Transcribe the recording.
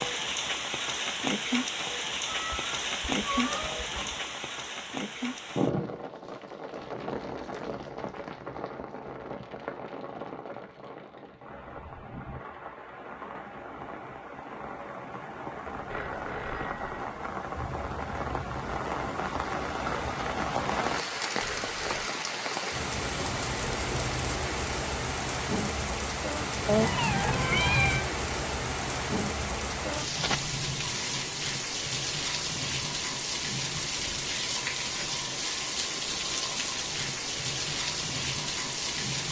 Okay. Okay. Okay.